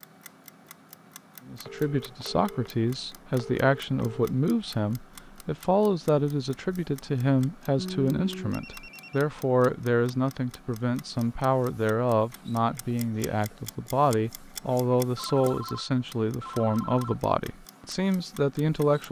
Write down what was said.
is attributed to Socrates as the action of what moves him, it follows that it is attributed to him as to an instrument. Therefore, there is nothing to prevent some power thereof not being the act of the body, although the soul is essentially the form of the body. It seems that the intellectual